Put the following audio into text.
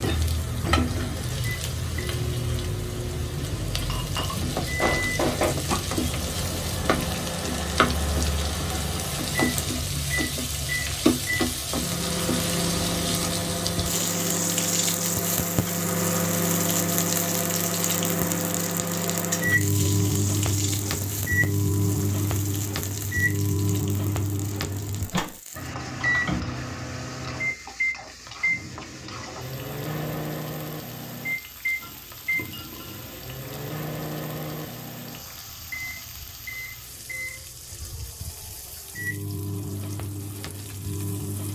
(no speech)